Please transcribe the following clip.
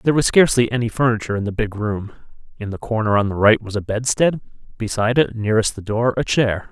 There was scarcely any furniture in the big room. In the corner on the right was a bedstead. Beside it, nearest the door, a chair.